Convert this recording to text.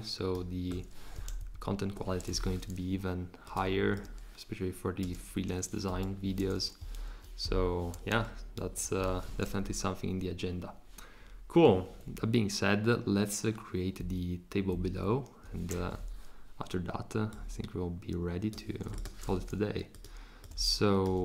so the content quality is going to be even higher, especially for the freelance design videos. So yeah, that's definitely something in the agenda. Cool. That being said, let's create the table below, and after that I think we'll be ready to call it a day. So